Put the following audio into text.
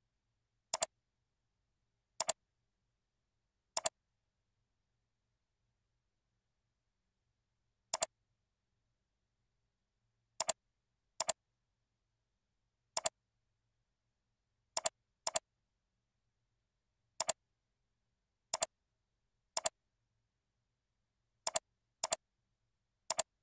(no speech)